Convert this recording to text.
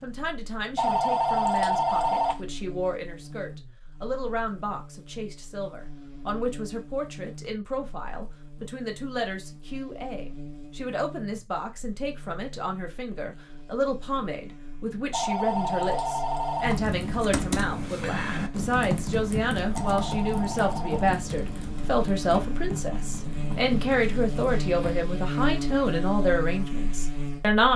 From time to time, she would take from a man's pocket, which she wore in her skirt, a little round box of chased silver, on which was her portrait in profile, between the two letters Q.A. She would open this box and take from it, on her finger, a little pomade, with which she reddened her lips, and having colored her mouth, would laugh. Besides, Josiana, while she knew herself to be a bastard, felt herself a princess, and carried her authority over him with a high tone in all their arrangements. "They're not